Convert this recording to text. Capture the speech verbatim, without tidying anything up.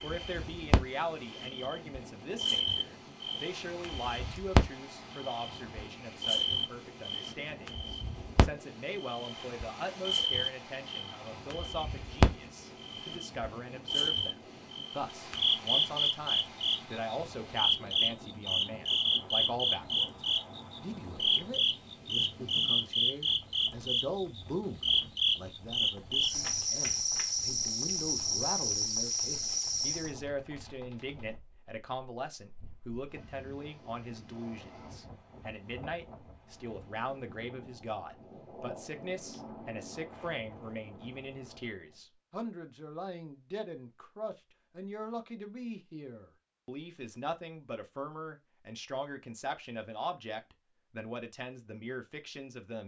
or if there be in reality any arguments of this nature, they surely lie too abstruse for the observation of such imperfect understandings, since it may well employ the utmost care and attention of a philosophic genius to discover and observe them. Thus, once on a time, did I also cast my fancy beyond man, like all backwoods. "Did you hear it?" whispered the concierge, as a dull boom, like that of a distant cannon, made the windows rattle in their cases. Neither is Zarathustra indignant at a convalescent who looketh tenderly on his delusions, and at midnight stealeth round the grave of his God. But sickness and a sick frame remain even in his tears. "Hundreds are lying dead and crushed, and you're lucky to be here." Belief is nothing but a firmer and stronger conception of an object than what attends the mere fictions of the